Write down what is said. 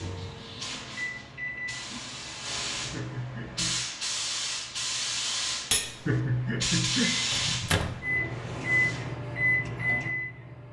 (no speech)